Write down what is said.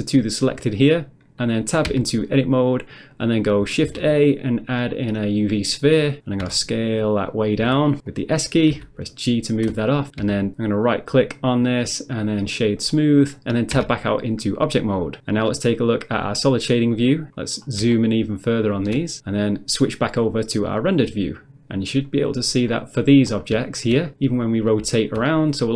to the selected here, and then tab into edit mode, and then go Shift A and add in a UV sphere. And I'm going to scale that way down with the S key, press G to move that off. And then I'm going to right click on this and then shade smooth, and then tab back out into object mode. And now let's take a look at our solid shading view. Let's zoom in even further on these and then switch back over to our rendered view. And you should be able to see that for these objects here, even when we rotate around, so we'll